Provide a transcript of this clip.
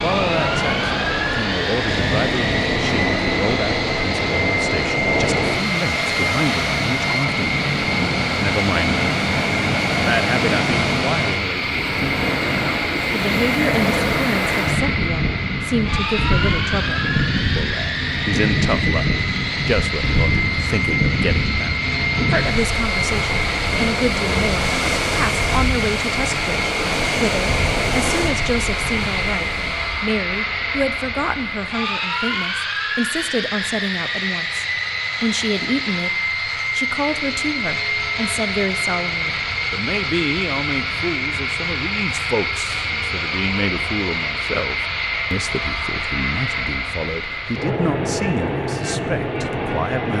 Follow that taxi. Colonel ordered the driver of the machine to roll back to Pensacola Station, just a few minutes behind the line each afternoon. Never mind that. Bad habit I've been acquiring lately. The behavior and disappearance of Sepia seemed to give her little trouble. Poor lad. He's in tough luck. Just when he ought to be thinking of getting back. Part of this conversation, and a good deal more, passed on their way to Testbridge, whither, as soon as Joseph seemed all right, Mary, who had forgotten her hunger and faintness, insisted on setting out at once. When she had eaten it, she called her to her and said very solemnly, "But maybe I'll make fools of some of these folks instead of being made a fool of myself." Yes, that he thought he might have been followed, he did not seem to suspect the quiet man